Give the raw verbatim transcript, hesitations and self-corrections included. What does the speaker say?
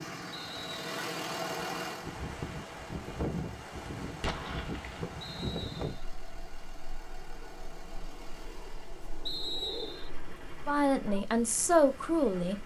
Violently and so cruelly,